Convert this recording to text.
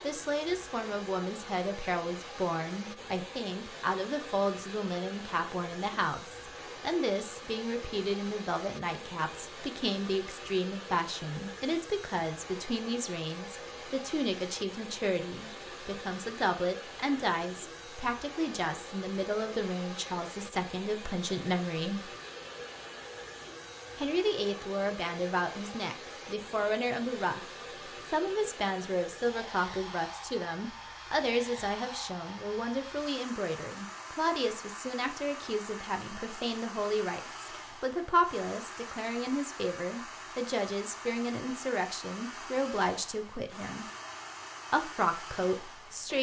This latest form of women's head apparel was born, I think, out of the folds of the linen cap worn in the house, and this, being repeated in the velvet nightcaps, became the extreme of fashion. It is because, between these reigns, the tunic achieves maturity, becomes a doublet, and dies, practically just in the middle of the reign of Charles II of pungent memory. Henry VIII wore a band about his neck, the forerunner of the ruff. Some of his bands were of silver cloth with ruffs to them, others, as I have shown, were wonderfully embroidered. Claudius was soon after accused of having profaned the holy rites, but the populace, declaring in his favor, the judges, fearing an insurrection, were obliged to acquit him. A frock coat, straight